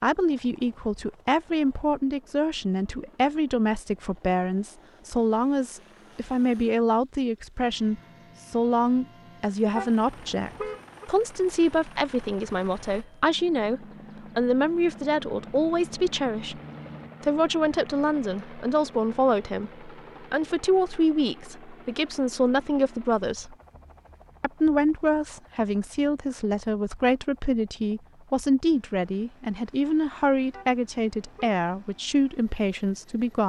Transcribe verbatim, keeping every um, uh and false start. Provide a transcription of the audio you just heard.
I believe you equal to every important exertion and to every domestic forbearance, so long as, if I may be allowed the expression, so long as you have an object. Constancy above everything is my motto, as you know, and the memory of the dead ought always to be cherished. So Roger went up to London, and Osborne followed him, and for two or three weeks the Gibsons saw nothing of the brothers. Captain Wentworth, having sealed his letter with great rapidity, was indeed ready, and had even a hurried, agitated air which shewed impatience to be gone.